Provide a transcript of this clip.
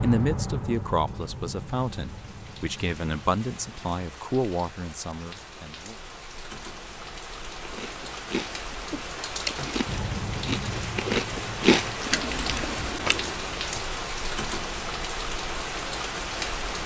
In the midst of the Acropolis was a fountain, which gave an abundant supply of cool water in summer and warm.